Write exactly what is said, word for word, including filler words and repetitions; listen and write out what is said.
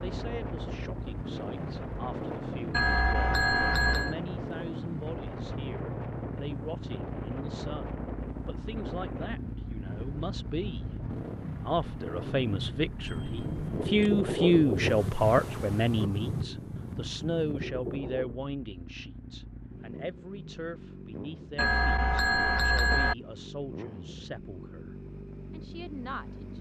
They say it was a shocking sight after the field was won. Many thousand bodies here lay rotting in the sun. But things like that, you know, must be. After a famous victory, few, few shall part where many meet. The snow shall be their winding sheet, and every turf beneath their feet shall be a soldier's sepulchre. And she had not